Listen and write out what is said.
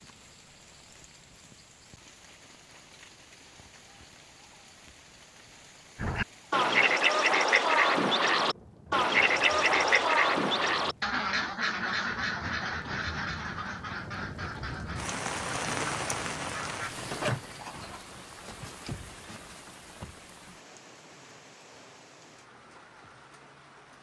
(no speech)